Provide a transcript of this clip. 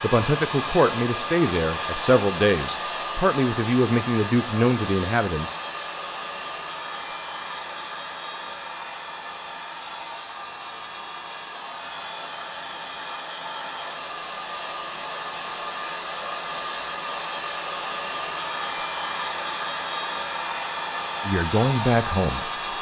The pontifical court made a stay there of several days, partly with the view of making the duke known to the inhabitants, "We are going back home.